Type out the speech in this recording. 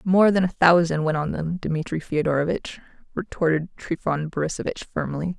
More than 1,000 went on them, Dmitry Fyodorovich, retorted Trifon Borisovich firmly.